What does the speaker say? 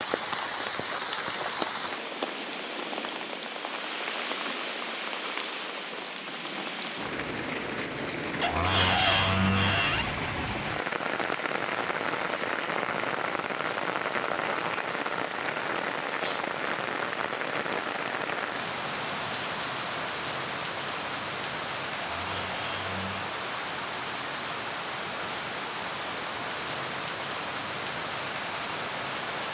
(no speech)